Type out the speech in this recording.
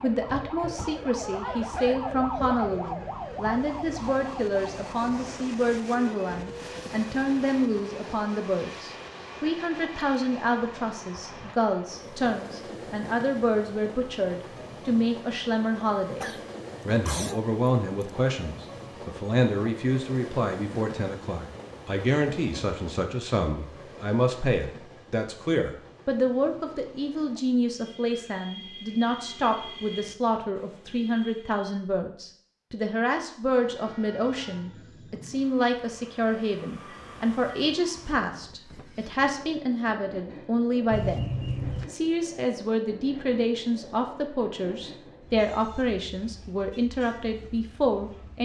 With the utmost secrecy, he sailed from Honolulu, landed his bird killers upon the seabird wonderland, and turned them loose upon the birds. 300,000 albatrosses, gulls, terns, and other birds were butchered to make a Schlemmer holiday. Rehnholm overwhelmed him with questions, but Philander refused to reply before 10 o'clock. I guarantee such and such a sum. I must pay it. That's clear. But the work of the evil genius of Laysan did not stop with the slaughter of 300,000 birds. To the harassed birds of mid-ocean, it seemed like a secure haven, and for ages past, it has been inhabited only by them. Serious as were the depredations of the poachers, their operations were interrupted before